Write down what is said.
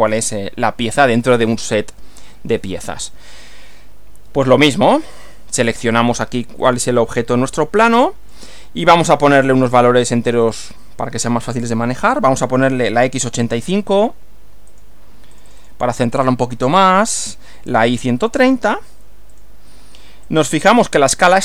cuál es la pieza dentro de un set de piezas. Pues lo mismo, seleccionamos aquí cuál es el objeto de nuestro plano y vamos a ponerle unos valores enteros para que sean más fáciles de manejar. Vamos a ponerle la X85 para centrarla un poquito más, la Y130. Nos fijamos que la escala